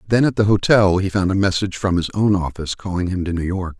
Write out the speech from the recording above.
Then at the hotel, he found a message from his own office calling him to New York.